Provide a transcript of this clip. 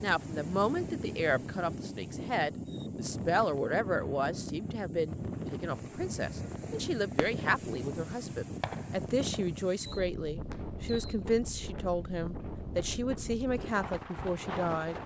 Now, from the moment that the Arab cut off the snake's head, the spell, or whatever it was, seemed to have been taken off the princess, and she lived very happily with her husband. At this she rejoiced greatly. She was convinced, she told him, that she would see him a Catholic before she died.